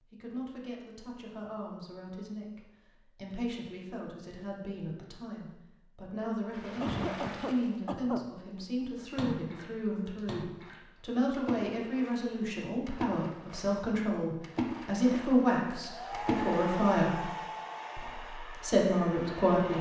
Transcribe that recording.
He could not forget the touch of her arms around his neck. Impatiently felt as it had been at the time, but now the recollection of the tiny defence of him seemed to thrill him through and through, to melt away every resolution, all power of self-control, as if it were wax before a fire. Said Margaret quietly.